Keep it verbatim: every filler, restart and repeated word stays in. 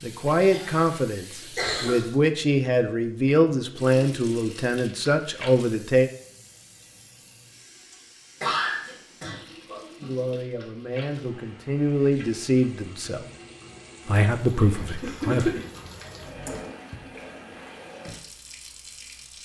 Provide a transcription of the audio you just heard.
The quiet confidence with which he had revealed his plan to Lieutenant Such over the table, glory of a man who continually deceived himself. I have the proof of it. I have it.